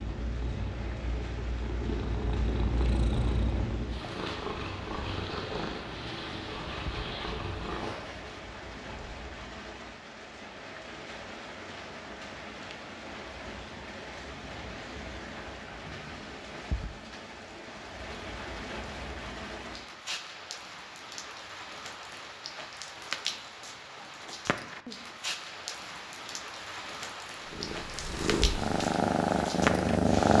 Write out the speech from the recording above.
(no speech)